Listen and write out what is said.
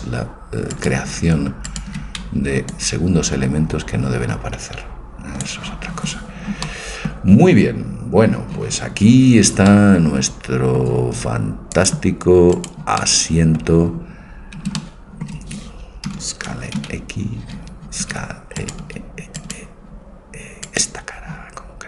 la creación de segundos elementos que no deben aparecer. Eso es otra cosa. Muy bien, bueno, pues aquí está nuestro fantástico asiento Scale X, Scale esta cara, como que